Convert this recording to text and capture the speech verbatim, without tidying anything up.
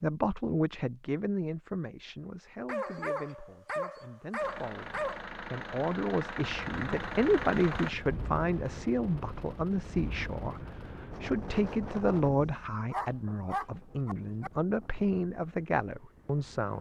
The bottle which had given the information was held to be of importance, and thenceforward an order was issued that anybody who should find a sealed bottle on the seashore should take it to the Lord High Admiral of England under pain of the gallows. Sound